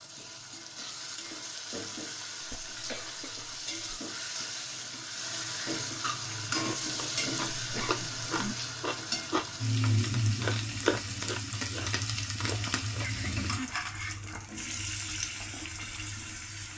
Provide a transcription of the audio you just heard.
(no speech)